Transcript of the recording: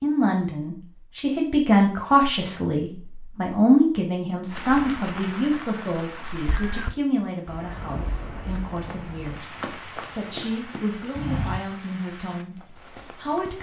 In London she had begun cautiously by only giving him some of the useless old keys which accumulate about a house in course of years. Said she, with gloomy defiance in her tone, "How it